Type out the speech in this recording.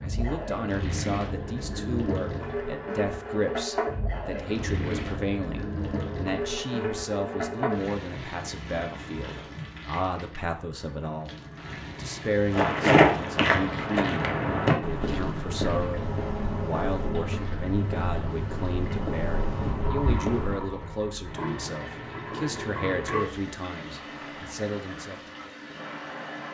As he looked on her, he saw that these two were at death grips, that hatred was prevailing, and that she herself was little more than a passive battlefield. Ah, the pathos of it all. The despairing acceptance of any creed would account for sorrow, the wild worship of any god who had claimed to bear it. He only drew her a little closer to himself, kissed her hair 2 or 3 times, and settled himself